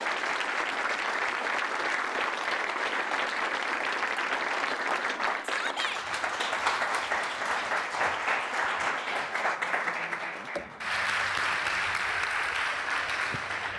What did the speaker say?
(no speech)